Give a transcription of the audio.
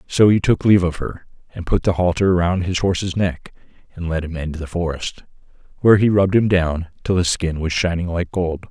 So he took leave of her, and put the halter around his horse's neck, and led him into the forest, where he rubbed him down till his skin was shining like gold.